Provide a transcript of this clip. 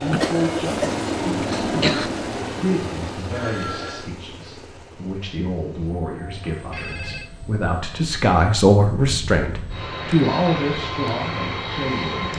Various speeches in which the old warriors give utterance, without disguise or restraint, to all this strong and genuine